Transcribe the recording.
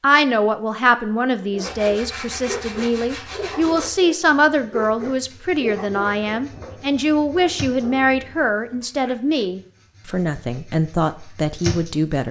"I know what will happen one of these days," persisted Neelie. "You will see some other girl who is prettier than I am, and you will wish you had married her instead of me." For nothing, and thought that he would do better.